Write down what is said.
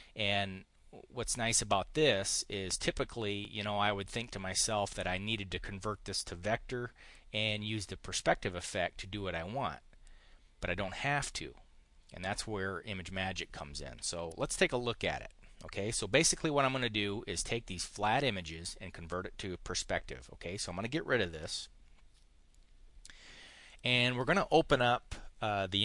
And what's nice about this is typically, you know, I would think to myself that I needed to convert this to vector and use the perspective effect to do what I want. But I don't have to. And that's where ImageMagick comes in. So let's take a look at it. Okay, so basically what I'm going to do is take these flat images and convert it to perspective. Okay, so I'm going to get rid of this. And we're going to open up the